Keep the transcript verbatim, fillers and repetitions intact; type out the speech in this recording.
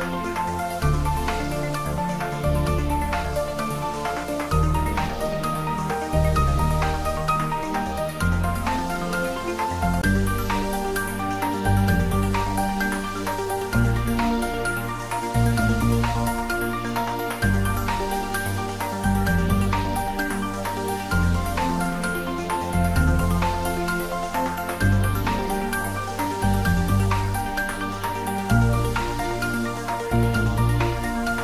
(no speech)